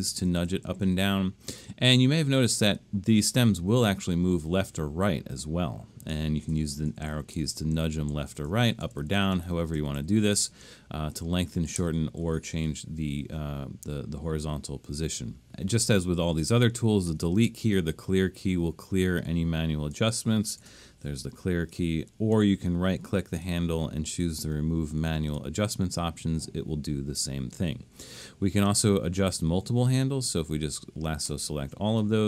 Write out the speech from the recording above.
to nudge it up and down. And you may have noticed that the stems will actually move left or right as well. And you can use the arrow keys to nudge them left or right, up or down, however you want to do this, to lengthen, shorten, or change the horizontal position. And just as with all these other tools, the delete key or the clear key will clear any manual adjustments. There's the clear key, or you can right-click the handle and choose the remove manual adjustments options. It will do the same thing. We can also adjust multiple handles, so if we just lasso select all of those,